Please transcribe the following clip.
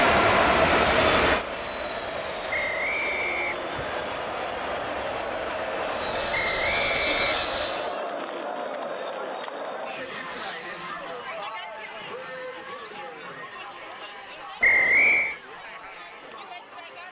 (no speech)